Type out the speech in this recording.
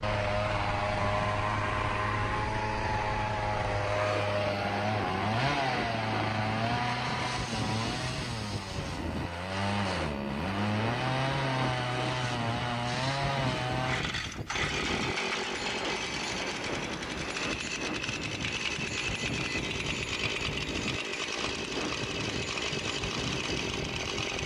(no speech)